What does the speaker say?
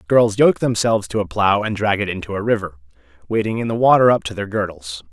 Girls yoke themselves to a plow and drag it into a river, wading in the water up to their girdles.